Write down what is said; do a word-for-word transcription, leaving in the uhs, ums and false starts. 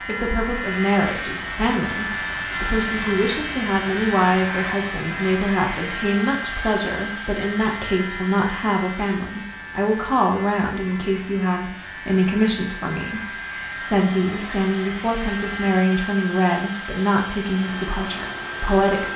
If the purpose of marriage is family, a person who wishes to have many wives or husbands may perhaps obtain much pleasure, but in that case will not have a family. I will call round in case you have any commissions for me," said he, standing before Princess Mary and turning red, but not taking his departure. Poetic